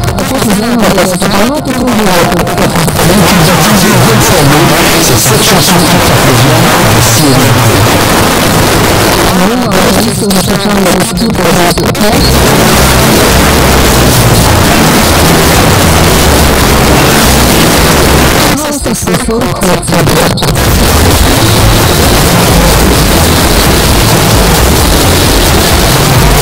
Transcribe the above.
(no speech)